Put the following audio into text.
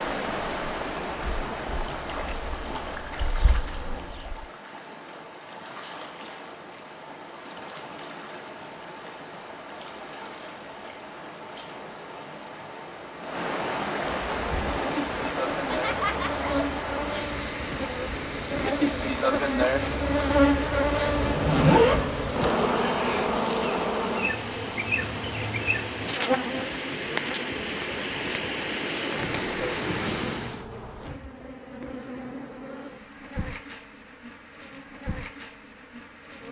Up in there.